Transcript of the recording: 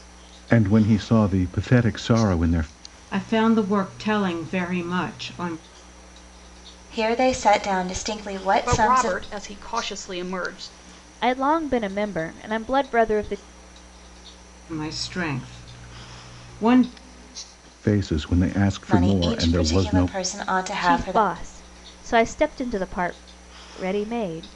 And when he saw the pathetic sorrow in their I found the work telling very much on... Here they set down distinctly what but sums Robert, as he cautiously emerged. I had long been a member, and I'm blood brother of the... My strength. One... Faces when they asked for more, and there was no... person ought to have for the boss. So I stepped into the part ready-made.